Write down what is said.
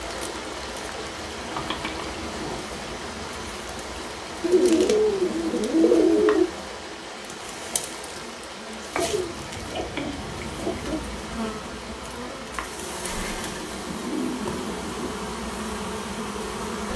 (no speech)